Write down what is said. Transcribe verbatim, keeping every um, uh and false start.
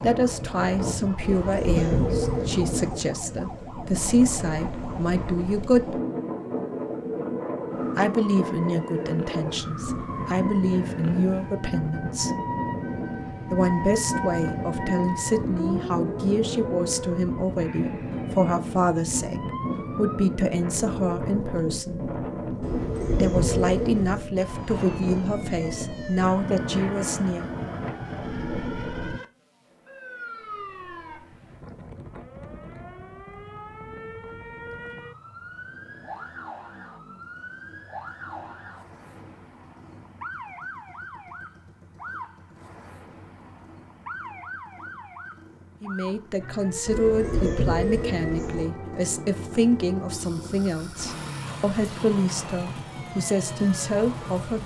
Let us try some purer air, she suggested. The seaside might do you good. I believe in your good intentions. I believe in your repentance. The one best way of telling Sydney how dear she was to him already, for her father's sake, would be to answer her in person. There was light enough left to reveal her face, now that she was near. He made the considerate reply mechanically, as if thinking of something else, or had released her, possessed himself of her